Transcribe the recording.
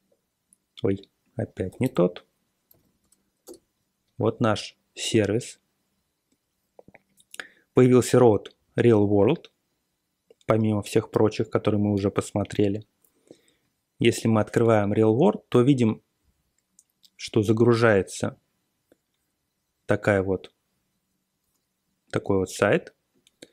Ой, опять не тот. Вот наш сервис. Появился род Real World, помимо всех прочих, которые мы уже посмотрели. Если мы открываем Real World, то видим, что загружается такой вот сайт.